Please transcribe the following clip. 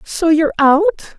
So you're out?